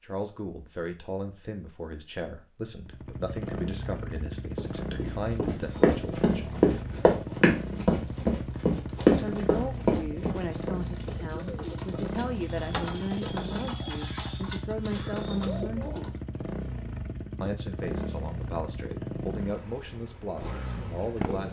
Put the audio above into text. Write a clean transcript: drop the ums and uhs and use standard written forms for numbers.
Charles Gould, very tall and thin before his chair, listened, but nothing could be discovered in his face except a kind, deferential tension. What I resolved to do when I started to town was to tell you that I had learned to love you and to throw myself on your mercy. Hyacinth vases along the balustrade, holding out motionless blossoms, and all the glass